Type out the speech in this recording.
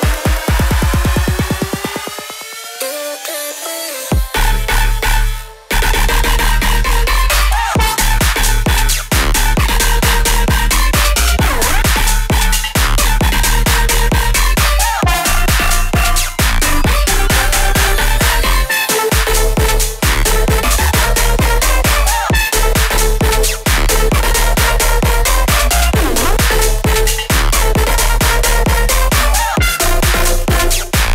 (no speech)